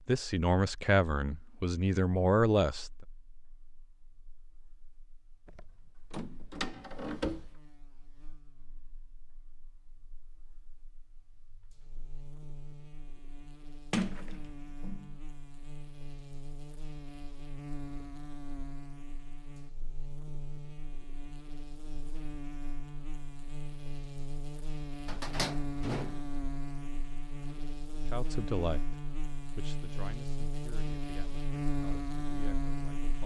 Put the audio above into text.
This enormous cavern was neither more or less shouts of delight, which the dryness and purity of the atmosphere caused to re-echo like